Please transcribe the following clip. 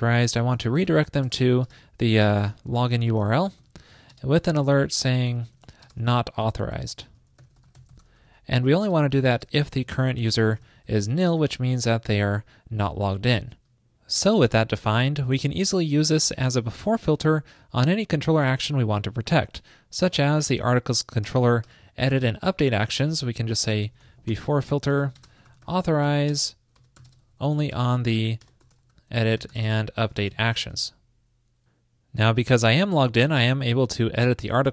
I want to redirect them to the login URL with an alert saying not authorized. And we only want to do that if the current user is nil, which means that they are not logged in. So with that defined, we can easily use this as a before filter on any controller action we want to protect, such as the articles controller edit and update actions. We can just say before filter authorize only on the edit and update actions. Now, because I am logged in, I am able to edit the article